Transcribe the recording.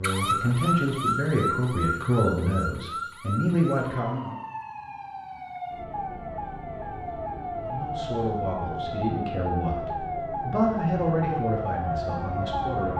The contentious but very appropriate curl of the nose, and mealy white collar. No sort of wobbles, he didn't care what. But I had already fortified myself on this quarter